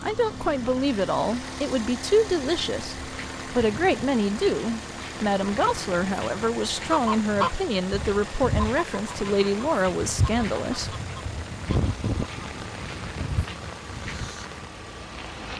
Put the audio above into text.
I don't quite believe it all. It would be too delicious. But a great many do. Madame Goesler, however, was strong in her opinion that the report in reference to Lady Laura was scandalous.